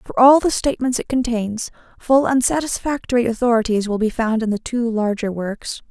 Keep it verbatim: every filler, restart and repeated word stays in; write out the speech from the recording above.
For all the statements it contains, full and satisfactory authorities will be found in the two larger works.